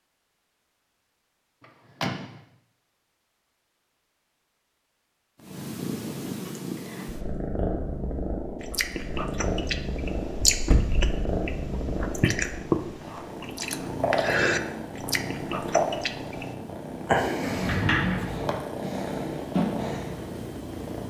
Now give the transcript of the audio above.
(no speech)